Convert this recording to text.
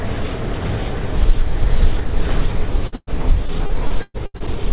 (no speech)